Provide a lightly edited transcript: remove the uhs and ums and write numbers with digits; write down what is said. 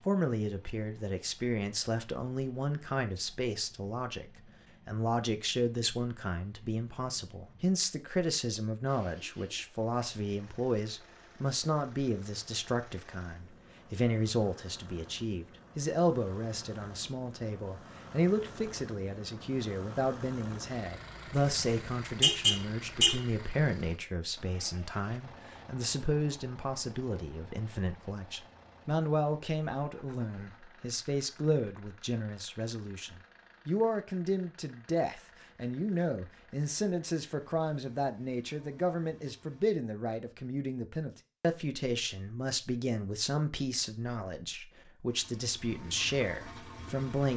Formerly it appeared that experience left only one kind of space to logic, and logic showed this one kind to be impossible. Hence the criticism of knowledge, which philosophy employs, must not be of this destructive kind, if any result is to be achieved. His elbow rested on a small table, and he looked fixedly at his accuser without bending his head. Thus a contradiction emerged between the apparent nature of space and time, and the supposed impossibility of infinite flexion. Manuel came out alone. His face glowed with generous resolution. "You are condemned to death, and you know, in sentences for crimes of that nature, the government is forbidden the right of commuting the penalty." Refutation must begin with some piece of knowledge which the disputants share. From blank